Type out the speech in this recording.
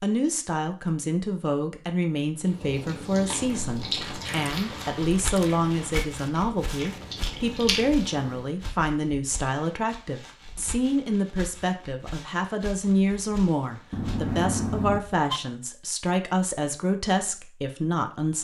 A new style comes into vogue and remains in favor for a season, and, at least so long as it is a novelty, people very generally find the new style attractive. Seen in the perspective of half a dozen years or more, the best of our fashions strike us as grotesque, if not unsightly.